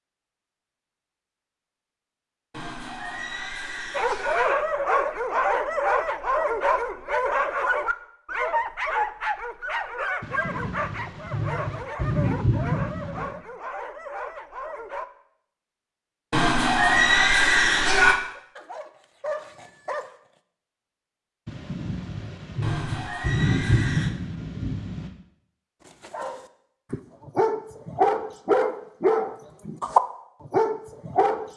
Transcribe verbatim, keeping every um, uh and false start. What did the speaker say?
(no speech)